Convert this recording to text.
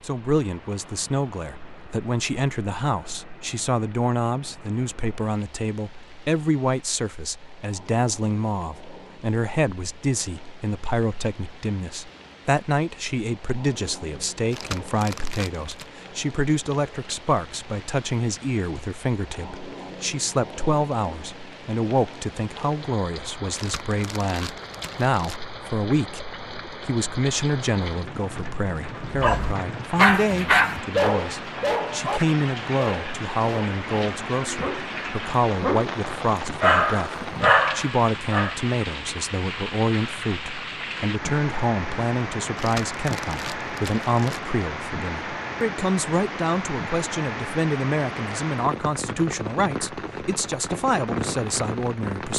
So brilliant was the snow glare that when she entered the house, she saw the doorknobs, the newspaper on the table, every white surface as dazzling mauve, and her head was dizzy in the pyrotechnic dimness. That night she ate prodigiously of steak and fried potatoes. She produced electric sparks by touching his ear with her fingertip. She slept 12 hours and awoke to think how glorious was this brave land. Now, for a week, he was Commissioner General of Gopher Prairie. Carol cried, "Fine day," to the boys. She came in a glow to Howland and Gold's grocery, her collar white with frost from her breath. She bought a can of tomatoes as though it were Orient fruit, and returned home planning to surprise Kennicott with an omelet creole for dinner. It comes right down to a question of defending Americanism and our constitutional rights. It's justifiable to set aside ordinary procedure.